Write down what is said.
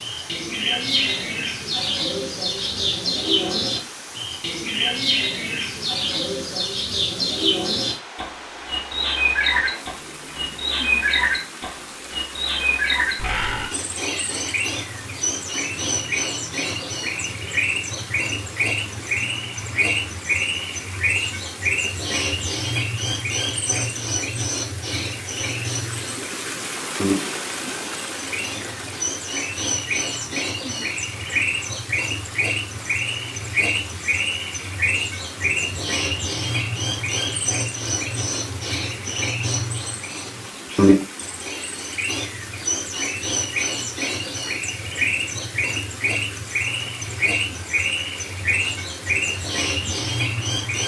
(no speech)